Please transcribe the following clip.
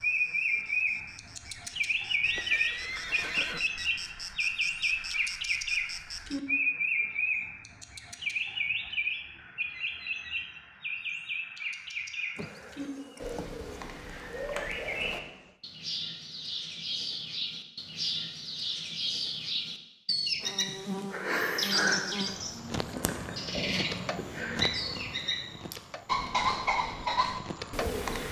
(no speech)